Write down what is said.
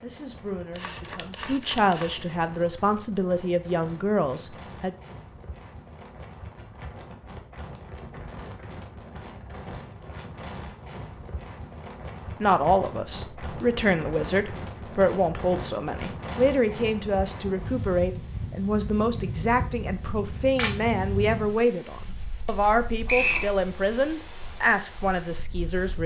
Mrs. Brunner had become too childish to have the responsibility of young girls, "Not all of us," returned the Wizard, "for it won't hold so many. Later he came to us to recuperate, and was the most exacting and profane man we ever waited on." "Of our people still imprisoned?" asked one of the Skeezers.